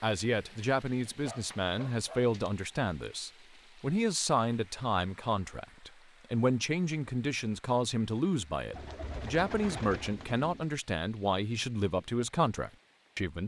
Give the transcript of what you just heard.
As yet, the Japanese businessman has failed to understand this. When he has signed a time contract, and when changing conditions cause him to lose by it, the Japanese merchant cannot understand why he should live up to his contract. Achievement